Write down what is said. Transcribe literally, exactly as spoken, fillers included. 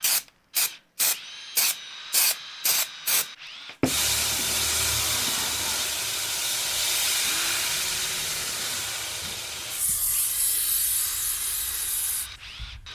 (no speech)